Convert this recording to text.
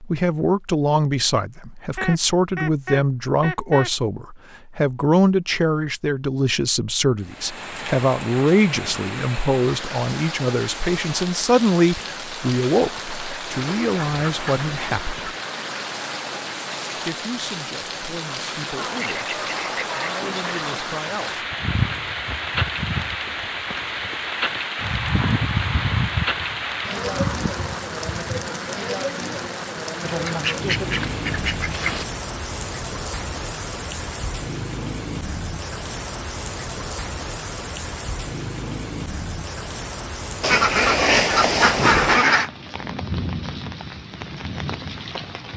We have worked along beside them, have consorted with them drunk or sober, have grown to cherish their delicious absurdities, have outrageously imposed on each other's patience, and suddenly we awoke to realize what had happened. If you subject homeless people over, all the neighbors cry out.